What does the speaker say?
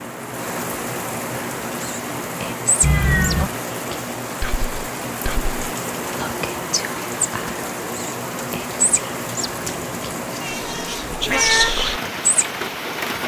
It seems awake. Look into its eyes. It seems weak. Just see.